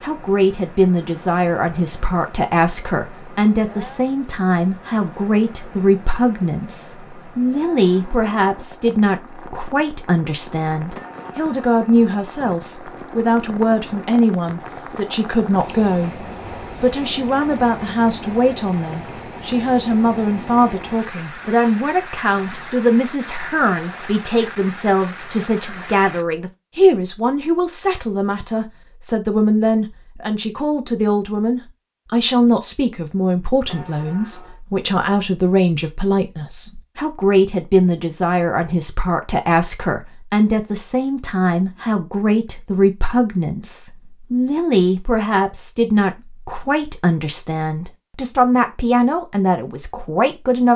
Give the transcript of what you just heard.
How great had been the desire on his part to ask her, and at the same time how great the repugnance! Lily, perhaps, did not quite understand. Hildegard knew herself, without a word from anyone, that she could not go. But as she ran about the house to wait on them, she heard her mother and father talking. But on what account do the Mrs. Hearns betake themselves to such gatherings? Here is one who will settle the matter, said the woman then, and she called to the old woman. I shall not speak of more important loans, which are out of the range of politeness. How great had been the desire on his part to ask her, and at the same time how great the repugnance! Lily, perhaps, did not quite understand. Just on that piano, and that it was quite good enough